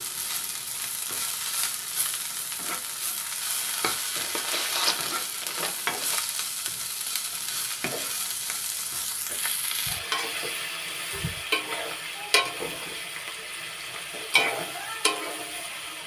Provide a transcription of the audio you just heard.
(no speech)